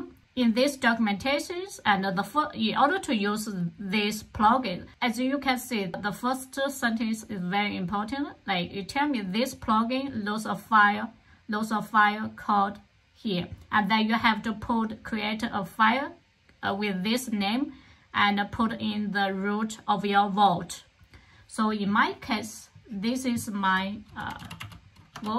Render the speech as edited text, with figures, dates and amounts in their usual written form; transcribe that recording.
in these documentations and in order to use this plugin, as you can see, the first sentence is very important. Like you tell me this plugin loads a file called here, and then you have to create a file with this name and put in the root of your vault. So in my case, this is my